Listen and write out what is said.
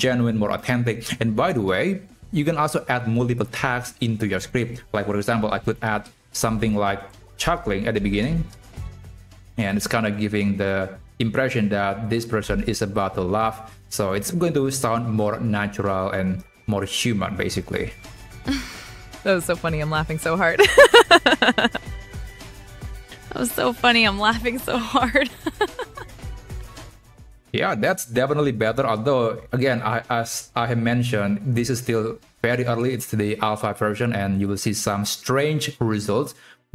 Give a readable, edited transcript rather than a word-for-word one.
genuine, more authentic. And by the way, you can also add multiple tags into your script. Like for example, I could add something like chuckling at the beginning, and it's kind of giving the impression that this person is about to laugh. So it's going to sound more natural and more human, basically. That was so funny. I'm laughing so hard. That was so funny. I'm laughing so hard. Yeah, that's definitely better. Although, again, as I have mentioned, this is still very early. It's the alpha version, and you will see some strange results.